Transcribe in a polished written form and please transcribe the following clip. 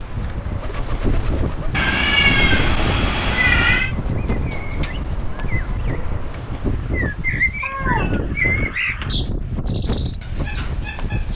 (no speech)